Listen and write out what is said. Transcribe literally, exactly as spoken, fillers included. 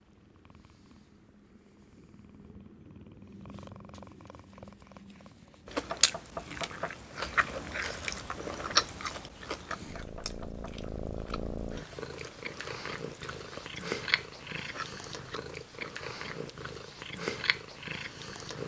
(no speech)